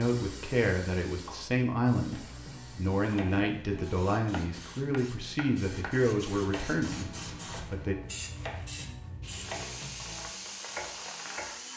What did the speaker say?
note with care that it was the same island, nor in the night did the Doliones clearly perceive that the heroes were returning, but they